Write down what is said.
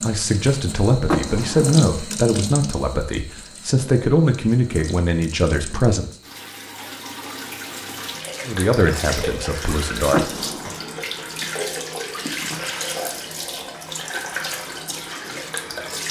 I suggested telepathy, but he said no, that it was not telepathy, since they could only communicate when in each other's presence. The other inhabitants of Pellucidar.